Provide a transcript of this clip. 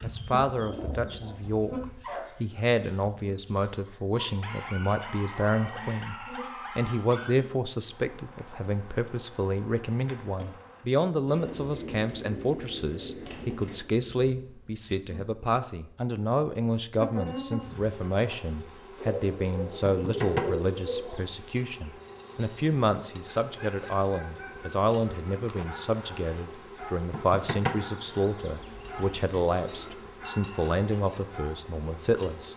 As father of the Duchess of York, he had an obvious motive for wishing that there might be a barren queen, and he was therefore suspected of having purposely recommended one. Beyond the limits of his camps and fortresses, he could scarcely be said to have a party. Under no English government since the Reformation had there been so little religious persecution. In a few months he subjugated Ireland, as Ireland had never been subjugated during the 5 centuries of slaughter which had elapsed since the landing of the first Norman settlers.